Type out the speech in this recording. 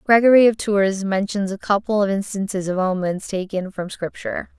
Gregory of Tours mentions a couple of instances of omens taken from Scripture.